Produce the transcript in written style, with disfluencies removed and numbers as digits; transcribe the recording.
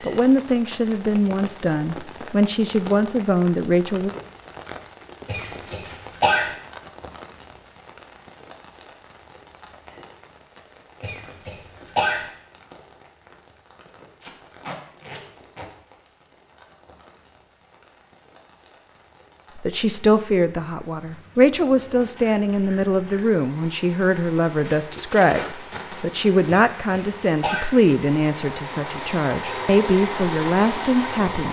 But when the thing should have been once done, when she should once have owned that Rachel would... But she still feared the hot water. Rachel was still standing in the middle of the room when she heard her lover thus described, but she would not condescend to plead in answer to such a charge. It may be for your lasting happiness